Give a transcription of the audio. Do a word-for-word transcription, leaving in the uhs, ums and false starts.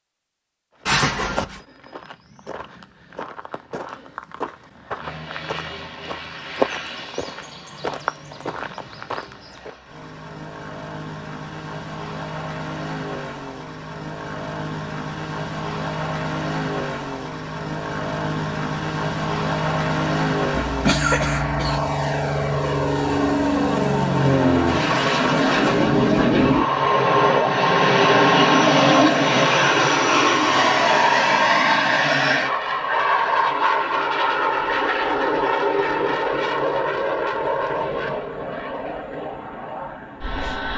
(no speech)